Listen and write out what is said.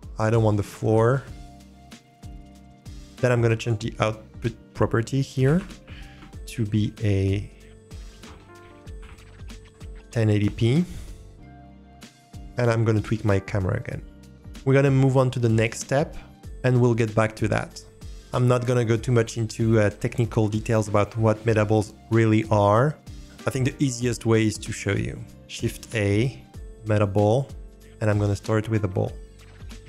item on the floor. Then I'm going to change the output property here to be a 1080p. And I'm going to tweak my camera again. We're going to move on to the next step and we'll get back to that. I'm not going to go too much into technical details about what metaballs really are. I think the easiest way is to show you. Shift A, metaball, and I'm going to start with a ball.